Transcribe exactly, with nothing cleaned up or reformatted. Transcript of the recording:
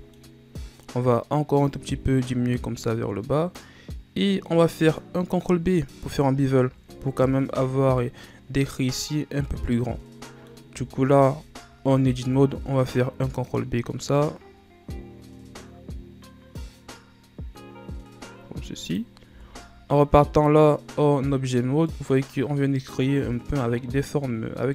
On va encore un tout petit peu diminuer comme ça vers le bas. Et on va faire un contrôle B pour faire un bevel, pour quand même avoir des traits ici un peu plus grands. Du coup là, en edit mode, on va faire un contrôle B comme ça. Comme ceci. En repartant là en objet mode, vous voyez qu'on vient de créer un peu avec des formes, avec